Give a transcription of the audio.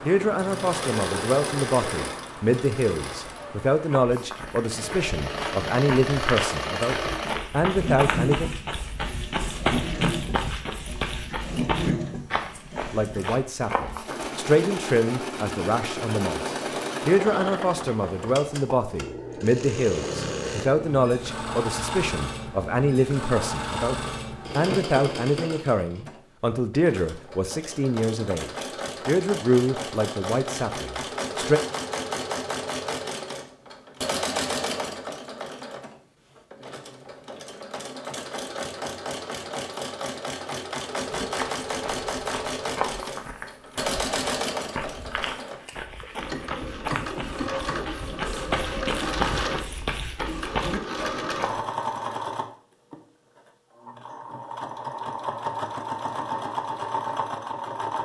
Deirdre and her foster mother dwelt in the bothy, mid the hills, without the knowledge or the suspicion of any living person about them, and without anything like the white sapling, straight and trim as the rash on the moss. Deirdre and her foster mother dwelt in the bothy, mid the hills, without the knowledge or the suspicion of any living person about them, and without anything occurring until Deirdre was 16 years of age. Deirdre grew like the white sapling, straight